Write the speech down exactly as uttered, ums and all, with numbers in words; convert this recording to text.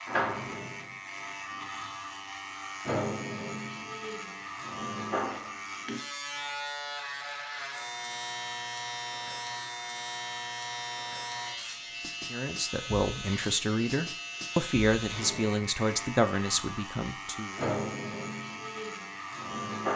appearance that will interest a reader, or fear that his feelings towards the governess would become too